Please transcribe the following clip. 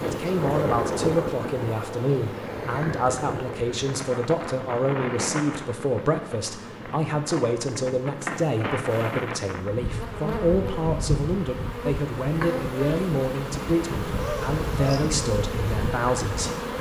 It came on about 2 o'clock in the afternoon, and as applications for the doctor are only received before breakfast, I had to wait until the next day before I could obtain relief. From all parts of London, they had wended in the early morning to greet me, and there they stood in their thousands.